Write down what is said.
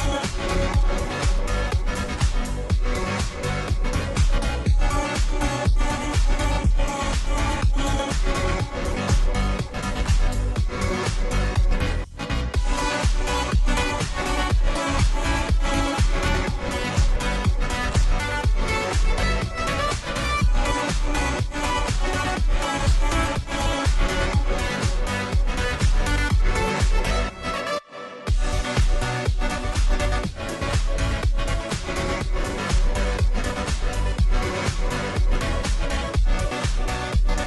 (no speech)